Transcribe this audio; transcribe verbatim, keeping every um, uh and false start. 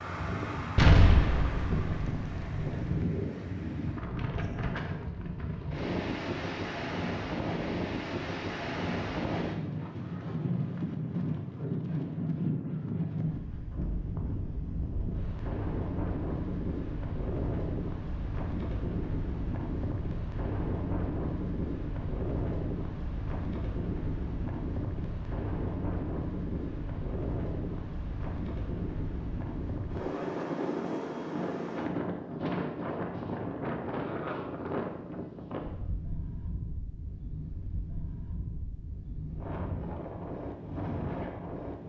(no speech)